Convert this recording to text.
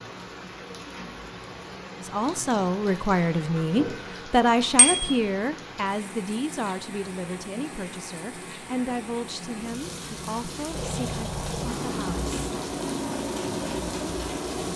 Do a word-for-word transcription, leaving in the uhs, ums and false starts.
It's also required of me that I shall appear as the deeds are to be delivered to any purchaser and divulge to him the awful secret of the house.